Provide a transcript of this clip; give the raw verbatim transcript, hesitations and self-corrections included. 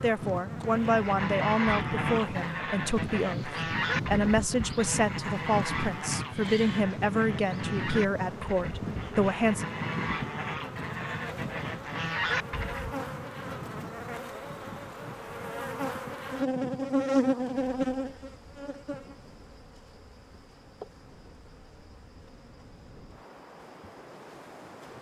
Therefore, one by one they all knelt before him and took the oath, and a message was sent to the false prince, forbidding him ever again to appear at court, though a handsome